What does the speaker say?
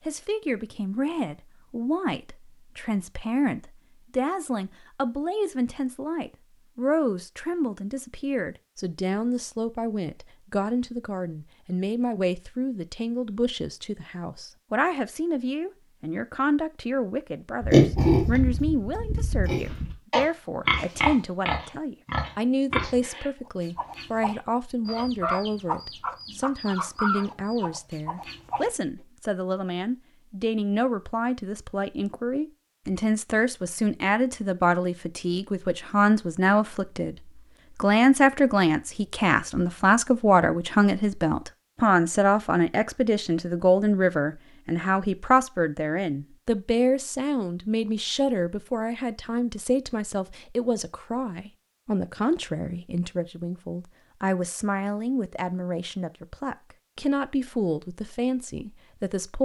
His figure became red, white, transparent, dazzling, a blaze of intense light. Rose, trembled, and disappeared. So down the slope I went, got into the garden, and made my way through the tangled bushes to the house. What I have seen of you, and your conduct to your wicked brothers, renders me willing to serve you. Therefore, attend to what I tell you. I knew the place perfectly, for I had often wandered all over it, sometimes spending hours there. Listen, said the little man, deigning no reply to this polite inquiry. Intense thirst was soon added to the bodily fatigue with which Hans was now afflicted. Glance after glance he cast on the flask of water which hung at his belt. Hans set off on an expedition to the Golden River, and how he prospered therein. The bare sound made me shudder before I had time to say to myself it was a cry. On the contrary, interrupted Wingfold, I was smiling with admiration of your pluck. Cannot be fooled with the fancy that this